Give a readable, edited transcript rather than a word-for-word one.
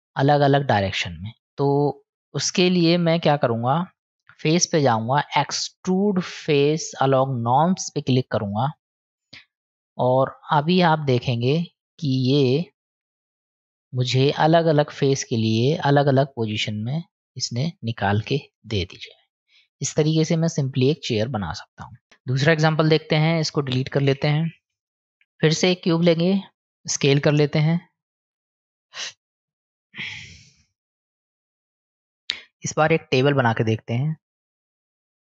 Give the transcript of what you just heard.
अलग-अलग डायरेक्शन में। तो उसके लिए मैं क्या करूँगा, फेस पे जाऊँगा, एक्सट्रूड फेस अलोंग नॉर्म्स पे क्लिक करूँगा और अभी आप देखेंगे कि ये मुझे अलग-अलग फेस के लिए अलग-अलग पोजीशन में इसने निकाल के दे दीजिए। इस तरीके से मैं सिंपली एक चेयर बना सकता हूँ। दूसरा एग्जांपल देखते हैं, इसको डिलीट कर लेते हैं। फिर से एक क्यूब लेंगे, स्केल कर लेते हैं। इस बार एक टेबल बना के देखते हैं।